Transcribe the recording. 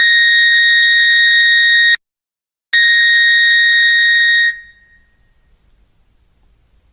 (no speech)